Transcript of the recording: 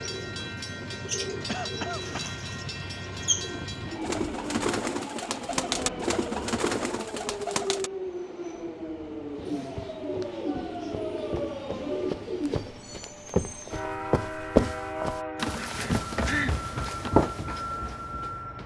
(no speech)